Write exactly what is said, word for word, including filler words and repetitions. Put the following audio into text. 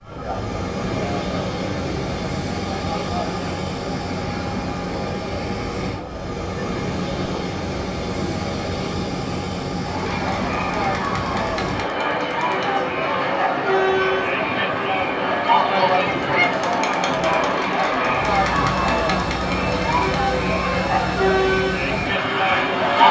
(no speech)